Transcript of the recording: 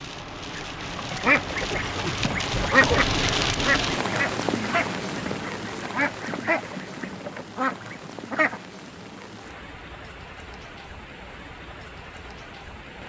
(no speech)